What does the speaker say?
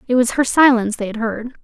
It was her silence they had heard.